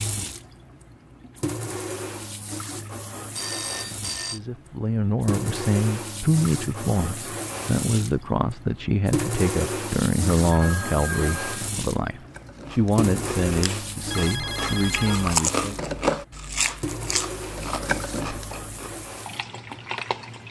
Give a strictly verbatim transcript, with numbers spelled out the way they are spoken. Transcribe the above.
As if Leonora were saying, who knew to Florence? That was the cross that she had to take up during her long Calvary of a life. She wanted, that is to say, to retain my respect.